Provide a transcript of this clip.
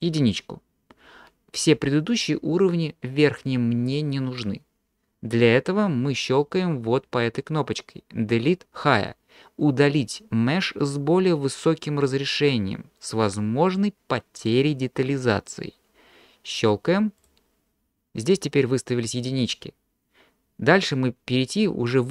единичку. Все предыдущие уровни верхние мне не нужны. Для этого мы щелкаем вот по этой кнопочке Delete Higher. Удалить меш с более высоким разрешением, с возможной потерей детализации. Щелкаем. Здесь теперь выставились единички. Дальше мы перейти уже в